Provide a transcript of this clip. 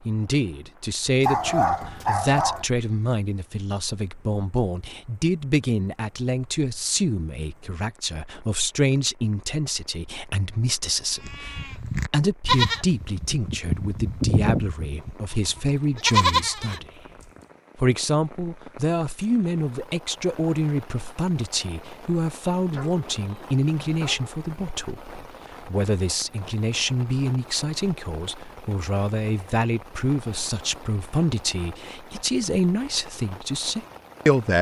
Indeed, to say the truth, that trait of mind in the philosophic bonbon did begin at length to assume a character of strange intensity and mysticism, and appeared deeply tinctured with the diablerie of his favorite German study. For example, there are few men of extraordinary profundity who are found wanting in an inclination for the bottle, whether this inclination be an exciting cause, or rather a valid proof of such profundity. It is a nice thing to say. Feel that